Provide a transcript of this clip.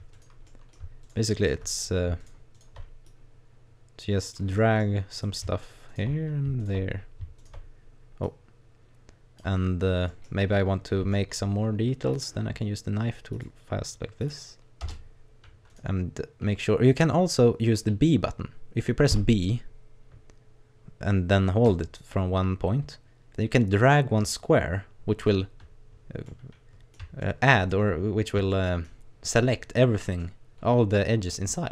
Basically it's just drag some stuff here and there. Oh, and maybe I want to make some more details, then I can use the knife tool fast like this. And make sure you can also use the B button. If you press B and then hold it from one point, then you can drag one square, which will add, or which will select everything, all the edges inside.